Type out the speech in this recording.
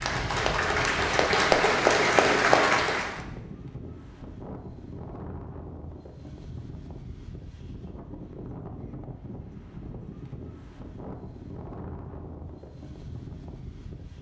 (no speech)